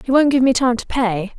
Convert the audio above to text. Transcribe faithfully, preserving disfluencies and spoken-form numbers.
He won't give me time to pay.